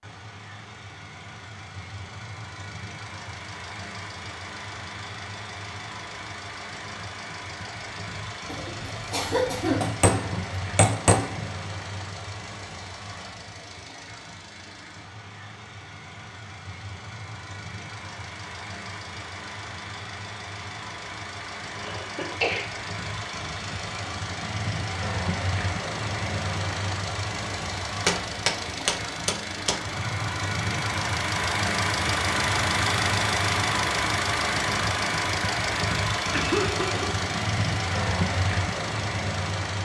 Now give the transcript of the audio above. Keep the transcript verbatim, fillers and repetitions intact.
(no speech)